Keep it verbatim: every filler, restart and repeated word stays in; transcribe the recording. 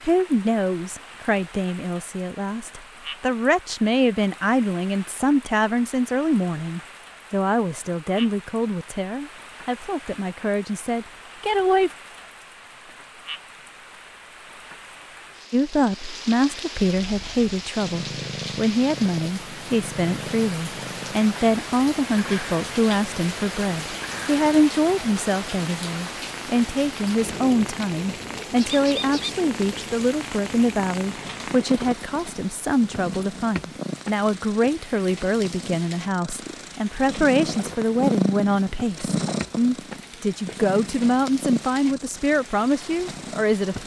"Who knows?" cried Dame Ilse at last. "The wretch may have been idling in some tavern since early morning." Though I was still deadly cold with terror, I plucked at my courage and said, "Get away!" You thought Master Peter had hated trouble. When he had money, he spent it freely, and fed all the hungry folk who asked him for bread. He had enjoyed himself that way, and taken his own time, until he actually reached the little brook in the valley, which it had cost him some trouble to find. Now a great hurly-burly began in the house, and preparations for the wedding went on apace. Mm, did you go to the mountains and find what the spirit promised you, or is it a